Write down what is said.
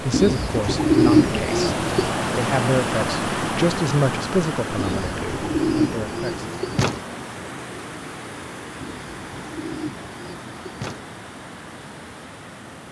This is, of course, not the case. They have their effects just as much as physical phenomena do, but their effects.